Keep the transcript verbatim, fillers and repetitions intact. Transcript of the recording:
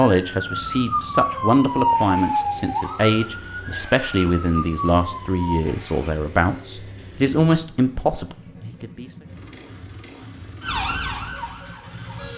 knowledge has received such wonderful acquirements since his age, especially within these last three years or thereabouts, it is almost impossible he could be so...